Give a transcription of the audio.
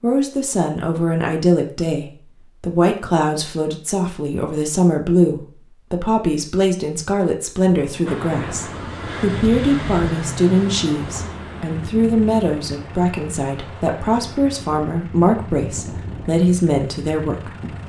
rose the sun over an idyllic day. The white clouds floated softly over the summer blue. The poppies blazed in scarlet splendor through the grass. The bearded barley stood in sheaves, and through the meadows of Brackenside that prosperous farmer, Mark Brace, led his men to their work.